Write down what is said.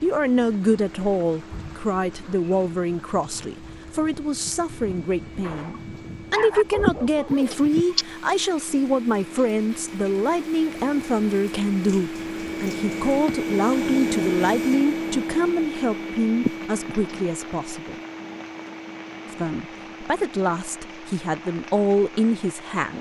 "You are no good at all," cried the Wolverine crossly, for it was suffering great pain. "And if you cannot get me free, I shall see what my friends, the lightning and thunder, can do." And he called loudly to the lightning to come and help him as quickly as possible. But at last he had them all in his hand.